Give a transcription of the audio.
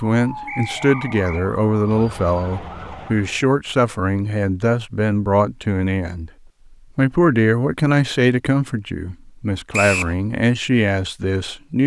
went and stood together over the little fellow whose short suffering had thus been brought to an end. "My poor dear, what can I say to comfort you?" Miss Clavering, as she asked this, knew